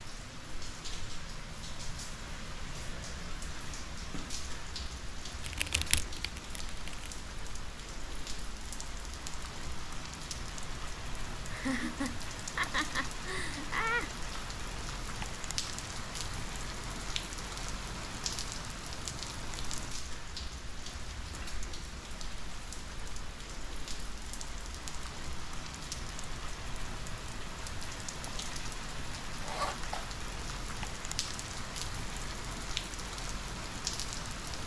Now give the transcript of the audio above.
(no speech)